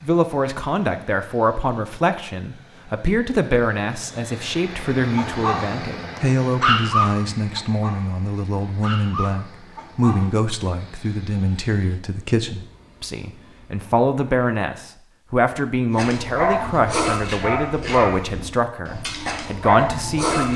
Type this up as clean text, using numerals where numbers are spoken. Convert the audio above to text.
Villefort's conduct, therefore, upon reflection, appeared to the Baroness as if shaped for their mutual advantage. Hale opened his eyes next morning on the little old woman in black, moving ghost-like through the dim interior to the kitchen, and followed the Baroness, who, after being momentarily crushed under the weight of the blow which had struck her, had gone to seek her